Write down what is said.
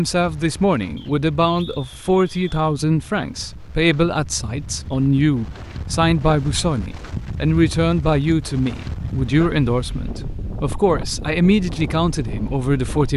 himself this morning with a bond of 40,000 francs, payable at sight on you, signed by Busoni, and returned by you to me, with your endorsement. Of course, I immediately counted him over the 40